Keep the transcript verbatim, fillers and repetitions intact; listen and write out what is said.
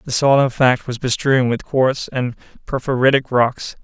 The soil in fact was bestrewn with quartz and porphyritic rocks,